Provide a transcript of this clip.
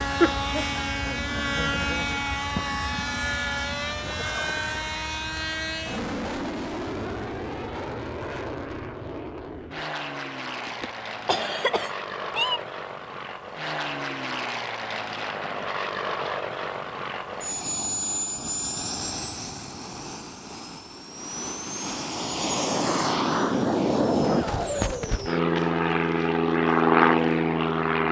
(no speech)